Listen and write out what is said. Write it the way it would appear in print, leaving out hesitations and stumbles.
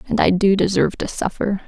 and I do deserve to suffer.